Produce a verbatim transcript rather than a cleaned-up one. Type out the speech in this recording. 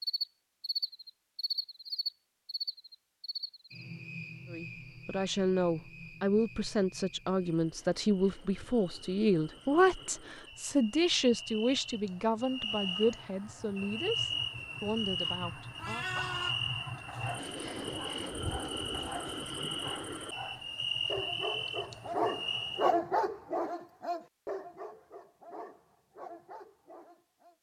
But I shall know. I will present such arguments that he will be forced to yield. What? Seditious to wish to be governed by good heads or leaders? Wandered about.